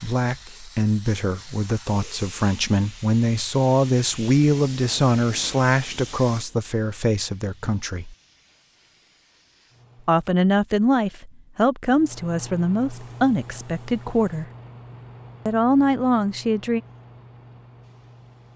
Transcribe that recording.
Black and bitter were the thoughts of Frenchmen when they saw this wheel of dishonour slashed across the fair face of their country. Often enough in life, help comes to us from the most unexpected quarter. Yet all night long she had dreamed